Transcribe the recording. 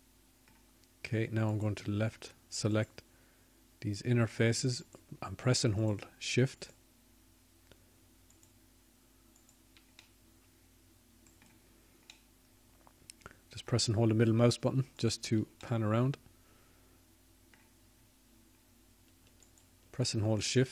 Okay, now I'm going to left select these inner faces and press and hold Shift. Just press and hold the middle mouse button just to pan around. Press and hold Shift.